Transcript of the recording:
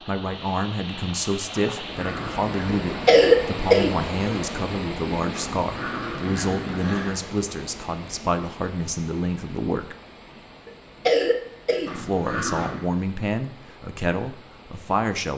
My right arm had become so stiff that I could hardly move it. The palm of my hand was covered with a large scar, the result of the numerous blisters caused by the hardness and the length of the work. On the floor I saw a warming pan, a kettle, a fire shell